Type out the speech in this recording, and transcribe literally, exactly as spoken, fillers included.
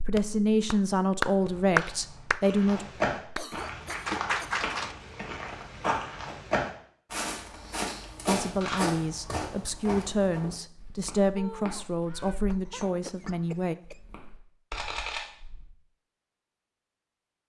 Predestinations are not all direct. They do not... Multiple alleys, obscure turns, disturbing crossroads offering the choice of many ways.